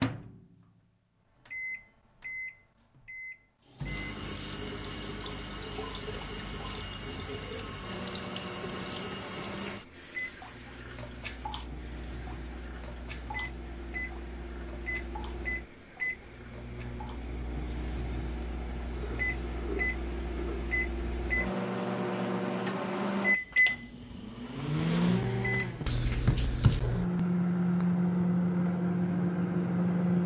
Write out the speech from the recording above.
(no speech)